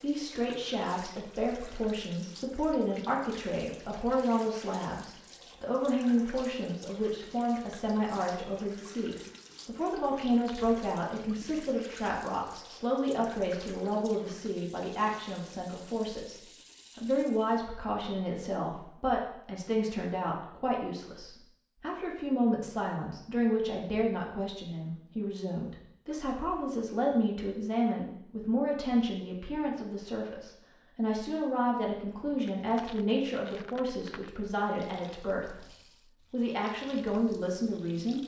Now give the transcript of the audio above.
These straight shafts of fair proportions supported an architrave of horizontal slabs, the overhanging portions of which formed a semi arch over the sea. Before the volcanoes broke out, it consisted of trap rocks, slowly upraised to the level of the sea by the action of the central forces; a very wise precaution in itself, but, as things turned out, quite useless. After a few moments' silence, during which I dared not question him, he resumed: "This hypothesis led me to examine with more attention the appearance of the surface, and I soon arrived at a conclusion as to the nature of the forces which presided at its birth." Was he actually going to listen to reason?